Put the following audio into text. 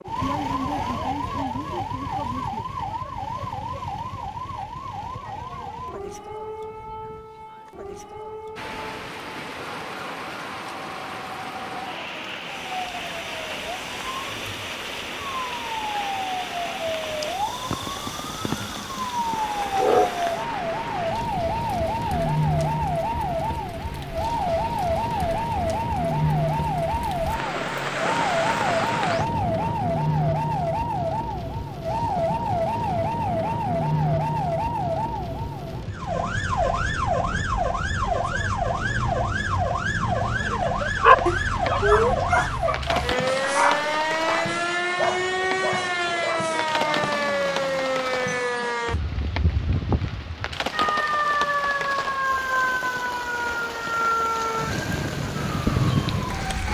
(no speech)